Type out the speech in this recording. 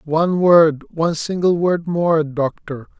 One word, one single word more, doctor.